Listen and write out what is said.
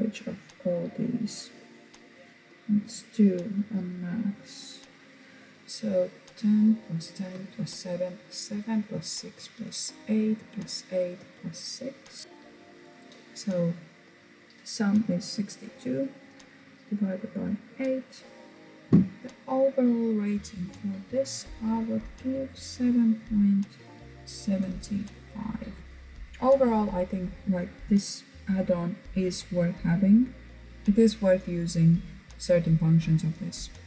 average of all these. Let's do a maths. So 10 plus 10 plus 7 plus 7 plus 6 plus 8 plus 8 plus 6. So the sum is 62 divided by 8. The overall rating for this I would give 7.75. Overall, I think like this add-on is worth having. It is worth using certain functions of this.